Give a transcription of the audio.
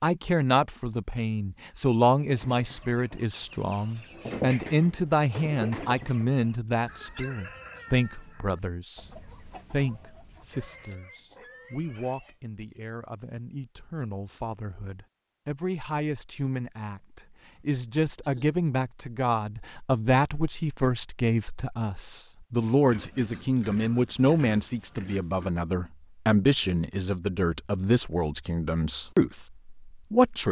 I care not for the pain, so long as my spirit is strong, and into thy hands I commend that spirit. Think, brothers, think, sisters, we walk in the air of an eternal fatherhood. Every highest human act is just a giving back to God of that which he first gave to us. The Lord's is a kingdom in which no man seeks to be above another. Ambition is of the dirt of this world's kingdoms. Truth. What truth?